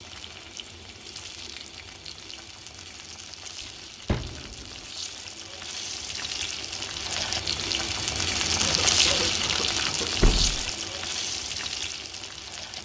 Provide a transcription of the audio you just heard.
(no speech)